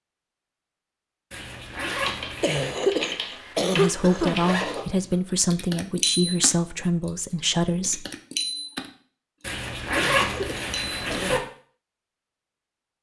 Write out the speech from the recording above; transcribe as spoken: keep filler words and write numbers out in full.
It has hoped at all, it has been for something at which she herself trembles and shudders.